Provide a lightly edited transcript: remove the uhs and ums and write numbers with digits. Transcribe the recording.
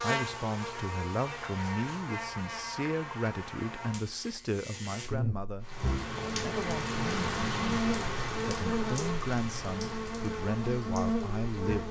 I respond to her love for me with sincere gratitude, and the sister of my grandmother never wants anything from me that an own grandson could render while I live.